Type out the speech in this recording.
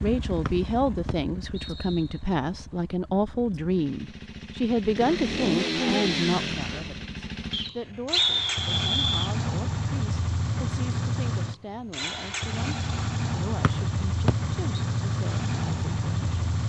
Rachel beheld the things which were coming to pass like an awful dream. She had begun to think, and not without evidence, that Dorcas, for some cause or caprice, had ceased to think of Stanley as she once did. "Oh, I should conjecture," she said,